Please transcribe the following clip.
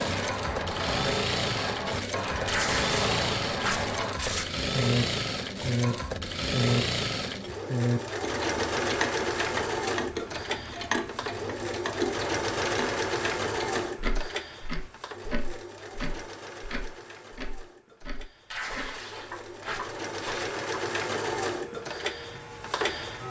(no speech)